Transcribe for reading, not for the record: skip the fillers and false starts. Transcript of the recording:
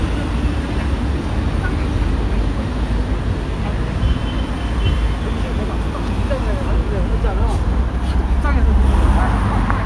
(no speech)